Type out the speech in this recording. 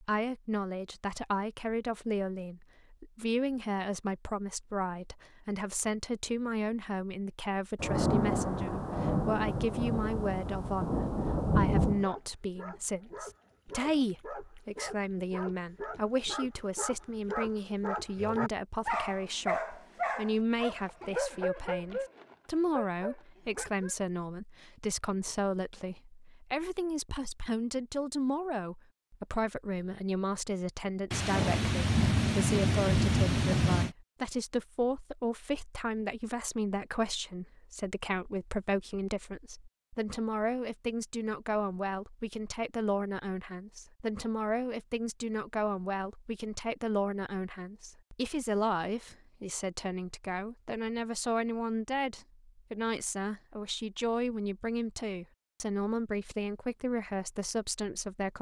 I acknowledge that I carried off Leoline, viewing her as my promised bride, and have sent her to my own home in the care of a trusty messenger, where I give you my word of honour. I have not been since." "Tay!" exclaimed the young man, "I wish you to assist me in bringing him to yonder apothecary's shop, and you may have this for your pains." "Tomorrow?" exclaimed Sir Norman, disconsolately. "Everything is postponed until tomorrow." "A private room and your master's attendants directly," was the authoritative reply. "That is the 4th or 5th time that you've asked me that question," said the Count with provoking indifference. "Then tomorrow, if things do not go on well, we can take the law in our own hands. If he's alive," he said, turning to go, "then I never saw anyone dead. Good night, sir. I wish you joy when you bring him to." Sir Norman briefly and quickly rehearsed the substance of their